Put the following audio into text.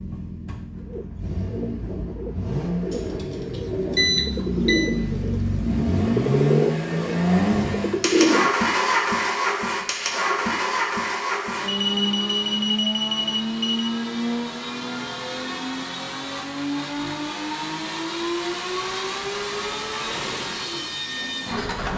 (no speech)